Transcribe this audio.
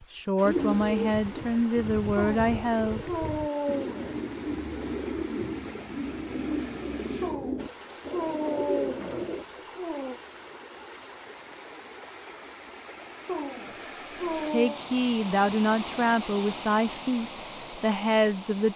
Short while my head turned thitherward I held. Take heed thou do not trample with thy feet the heads of the